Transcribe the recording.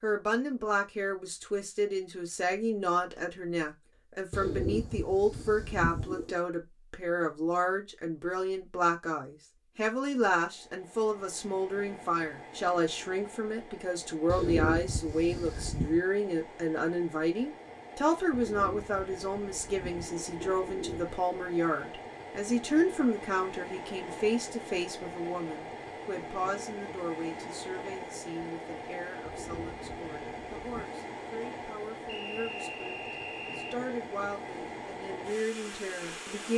Her abundant black hair was twisted into a sagging knot at her neck, and from beneath the old fur cap looked out a pair of large and brilliant black eyes, heavily lashed and full of a smouldering fire. Shall I shrink from it because to worldly eyes the way looks dreary and uninviting? Telford was not without his own misgivings as he drove into the Palmer yard. As he turned from the counter, he came face to face with a woman who had paused in the doorway to survey the scene with an air of sullen scorn. The horse, a very powerful, nervous brute, started wildly and then reared in terror.